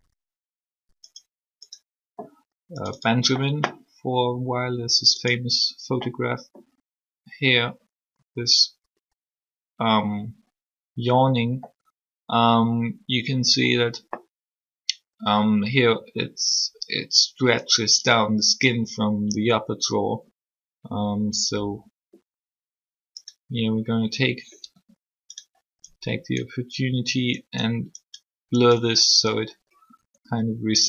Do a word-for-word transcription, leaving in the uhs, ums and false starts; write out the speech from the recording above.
Uh, Benjamin, for a while, there's this famous photograph here, this um, yawning. Um, you can see that um, here it's it stretches down the skin from the upper jaw. Um, so yeah, we're going to take take the opportunity and blur this so it kind of resets.